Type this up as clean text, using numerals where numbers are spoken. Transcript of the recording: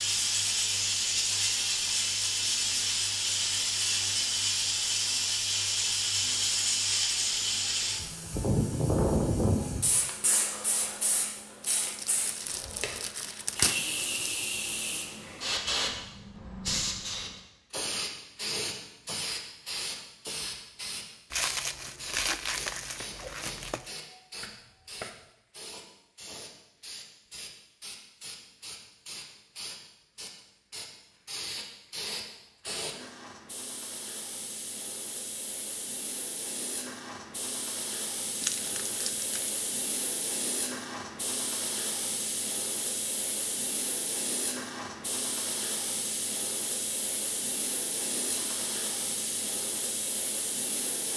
(no speech)